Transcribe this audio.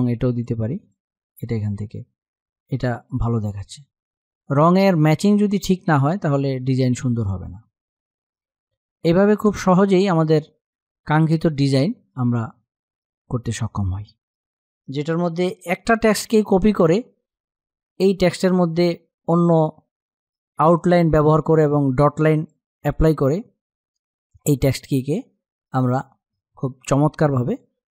এটাও দিতে পারি, এটা এখান থেকে এটা ভালো দেখাচ্ছে। রঙের ম্যাচিং যদি ঠিক না হয় তাহলে ডিজাইন সুন্দর হবে না। এভাবে খুব সহজেই আমাদের কাঙ্ক্ষিত ডিজাইন আমরা করতে সক্ষম হই, যেটার মধ্যে একটা টেক্সটকে কপি করে এই টেক্সটের মধ্যে অন্য আউটলাইন ব্যবহার করে এবং ডট লাইন অ্যাপ্লাই করে এই টেক্সট কিকে আমরা খুব চমৎকারভাবে